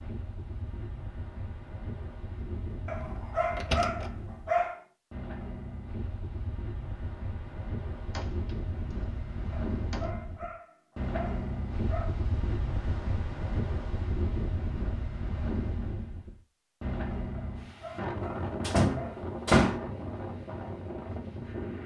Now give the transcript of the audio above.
(no speech)